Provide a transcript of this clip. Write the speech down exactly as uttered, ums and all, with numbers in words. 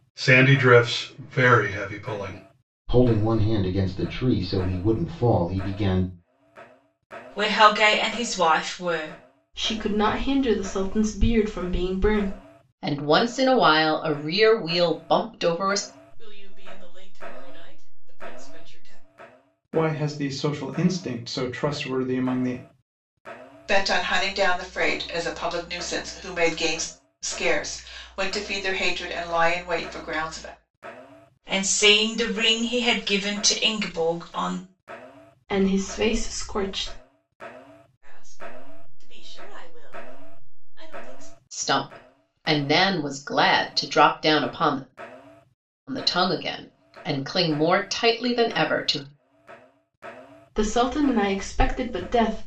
Sandy drifts, very heavy pulling. Holding one hand against the tree so he wouldn't fall, he began where Helge and his wife were. She could not hinder the Sultan's beard from being burnt. And once in a while a rear wheel bumped over us. Will you be in the lake tomorrow night? The prince ventured to. Why has the social instinct so trustworthy among the... bent on hunting down the Frate as a public nuisance who made games scarce, went to feed their hatred and lie in wait for grounds of it. And seeing the ring he had given to Ingeborg on... and his face scorched. Ask. To be sure I will. I don't think so. Stump. And Nan was glad to drop down upon the, on the tongue again, and cling more tightly than ever to... The Sultan and I expected but death.